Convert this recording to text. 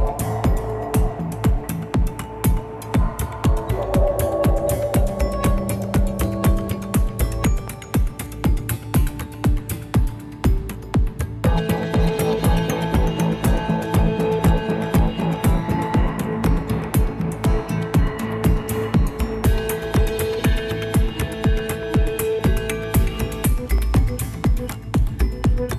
(no speech)